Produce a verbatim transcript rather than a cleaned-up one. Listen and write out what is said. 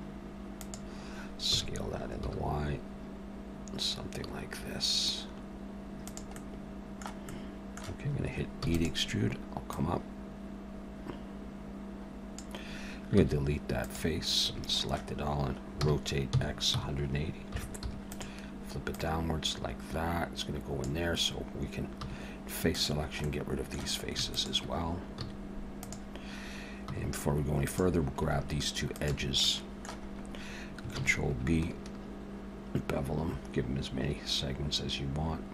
Scale that into Y. Something like this. Okay, I'm going to hit E to extrude. I'll come up. I'm going to delete that face. Select it all and rotate X one hundred eighty. Flip it downwards like that. It's going to go in there, so we can face selection, get rid of these faces as well. And before we go any further, we'll grab these two edges. Control B, bevel them, give them as many segments as you want.